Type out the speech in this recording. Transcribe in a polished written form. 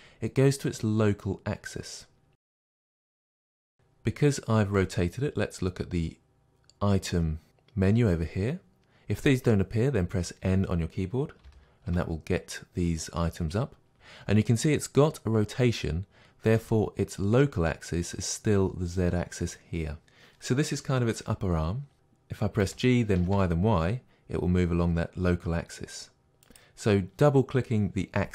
it goes to its local axis. Because I've rotated it, let's look at the item menu over here. If these don't appear, then press N on your keyboard and that will get these items up. And you can see it's got a rotation, therefore its local axis is still the Z axis here. So this is kind of its upper arm. If I press G, then Y, it will move along that local axis. So double clicking the axis